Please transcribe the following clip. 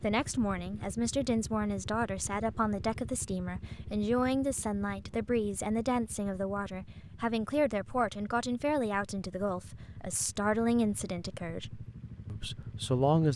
The next morning, as Mr. Dinsmore and his daughter sat upon the deck of the steamer, enjoying the sunlight, the breeze, and the dancing of the water, having cleared their port and gotten fairly out into the Gulf, a startling incident occurred. So long as